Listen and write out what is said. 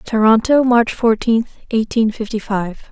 Toronto, March 14, 1855.